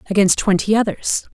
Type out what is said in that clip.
against 20 others.